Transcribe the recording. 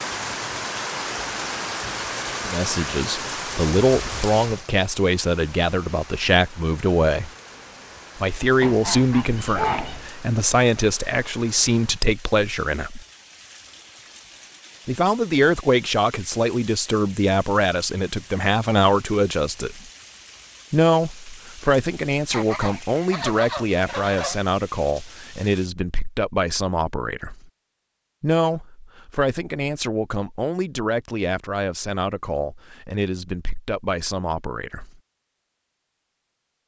Messages. The little throng of castaways that had gathered about the shack moved away. My theory will soon be confirmed, and the scientist actually seemed to take pleasure in it. They found that the earthquake shock had slightly disturbed the apparatus, and it took them half an hour to adjust it. No, for I think an answer will come only directly after I have sent out a call, and it has been picked up by some operator. No, for I think an answer will come only directly after I have sent out a call, and it has been picked up by some operator.